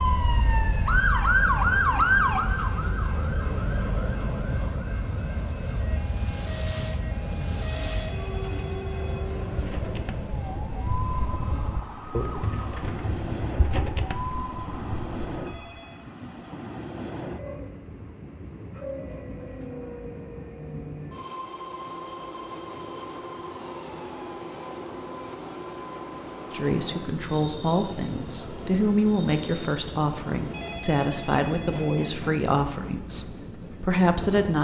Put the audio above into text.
Who controls all things, to whom you will make your first offering, satisfied with the boy's free offerings. Perhaps it had not